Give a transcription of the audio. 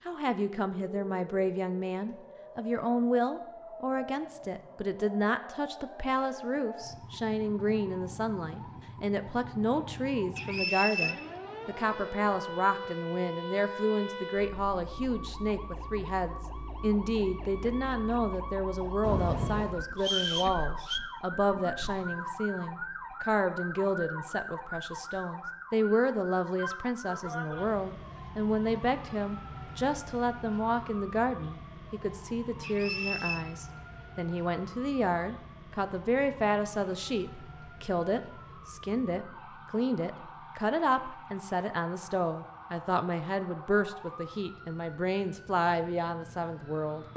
"How have you come hither, my brave young man? Of your own will, or against it?" But it did not touch the palace roofs, shining green in the sunlight, and it plucked no trees from the garden. The copper palace rocked in the wind, and there flew into the great hall a huge snake with 3 heads. Indeed, they did not know that there was a world outside those glittering walls, above that shining ceiling, carved and gilded and set with precious stones. They were the loveliest princesses in the world, and when they begged him just to let them walk in the garden, he could see the tears in their eyes. Then he went into the yard, caught the very fattest of the sheep, killed it, skinned it, cleaned it, cut it up, and set it on the stove. I thought my head would burst with the heat and my brains fly beyond the 7th world.